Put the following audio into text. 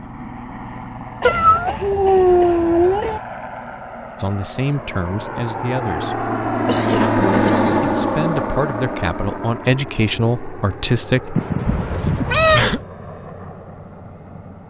It's on the same terms as the others. Capitalists expend a part of their capital on educational, artistic,